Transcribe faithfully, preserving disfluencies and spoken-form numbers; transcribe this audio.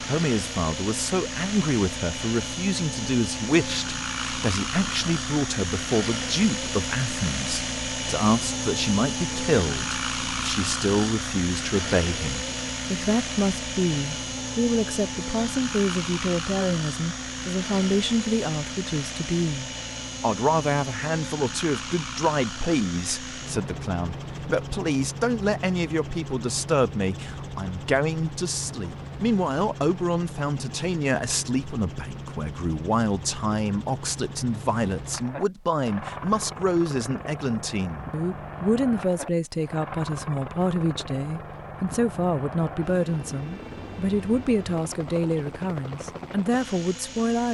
Homir's father was so angry with her for refusing to do as he wished that he actually brought her before the Duke of Athens to ask that she might be killed if she still refused to obey him. If that must be, we will accept the passing phase of utilitarianism as a foundation for the art which is to be. I'd rather have a handful or two of good dried peas, said the clown. But please, don't let any of your people disturb me. I'm going to sleep. Meanwhile, Oberon found Titania asleep on a bank where grew wild thyme, oxlips and violets, and woodbine, musk roses and eglantine. Would in the first place take up but a small part of each day, and so far would not be burdensome, but it would be a task of daily recurrence, and therefore would spoil our